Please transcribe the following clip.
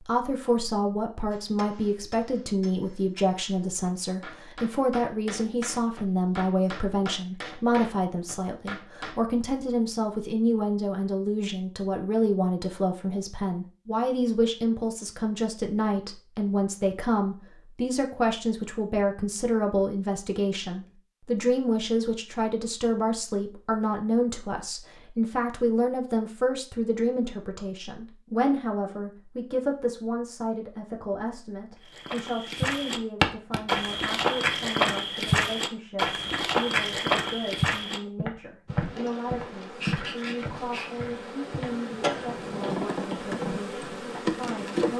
Author foresaw what parts might be expected to meet with the objection of the censor, and for that reason he softened them by way of prevention, modified them slightly, or contented himself with innuendo and allusion to what really wanted to flow from his pen. Why these wish impulses come just at night, and whence they come, these are questions which will bear considerable investigation. The dream wishes which try to disturb our sleep are not known to us. In fact, we learn of them first through the dream interpretation. When, however, we give up this one-sided ethical estimate, we shall surely be able to find a more accurate framework for the relationship evil to the good in human nature. In the latter case, we need cross only deeply immediate spectrum of interpretation. Time, no